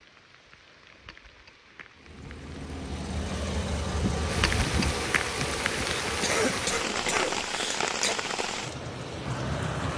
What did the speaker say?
(no speech)